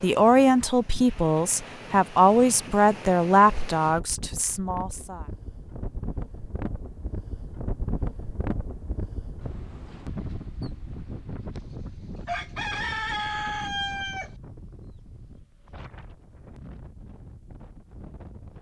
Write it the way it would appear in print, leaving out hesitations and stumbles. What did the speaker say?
The Oriental peoples have always bred their lapdogs to small size.